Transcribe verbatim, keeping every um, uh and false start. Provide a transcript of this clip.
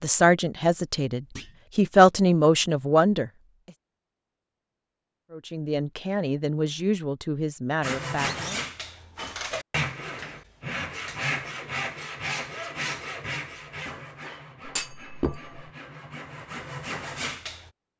The sergeant hesitated. He felt an emotion of wonder, approaching the uncanny than was usual to his matter-of-fact.